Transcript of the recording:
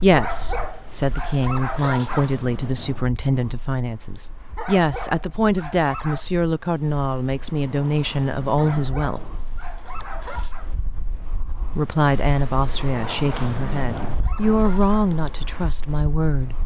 "Yes," said the king, replying pointedly to the superintendent of finances. "Yes, at the point of death, Monsieur le Cardinal makes me a donation of all his wealth," replied Anne of Austria, shaking her head. "You are wrong not to trust my word.